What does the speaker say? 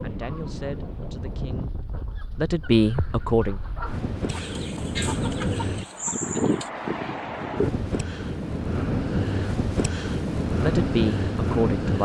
And Daniel said to the king, "Let it be according." Let it be according to